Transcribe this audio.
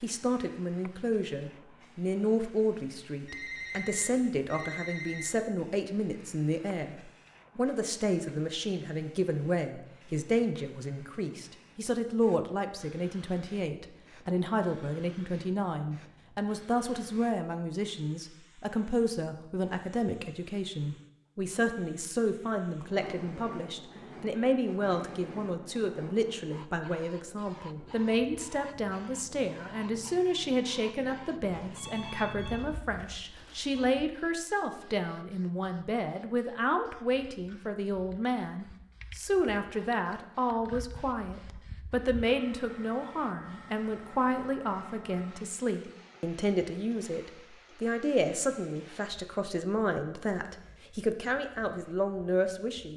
He started from an enclosure near North Audley Street and descended after having been 7 or 8 minutes in the air. One of the stays of the machine having given way, his danger was increased. He studied law at Leipzig in 1828 and in Heidelberg in 1829, and was thus what is rare among musicians, a composer with an academic education. We certainly so find them collected and published, and it may be well to give 1 or 2 of them literally by way of example. The maiden stepped down the stair, and as soon as she had shaken up the beds and covered them afresh, she laid herself down in one bed without waiting for the old man. Soon after that all was quiet, but the maiden took no harm and went quietly off again to sleep. He intended to use it. The idea suddenly flashed across his mind that he could carry out his long-nursed wishes.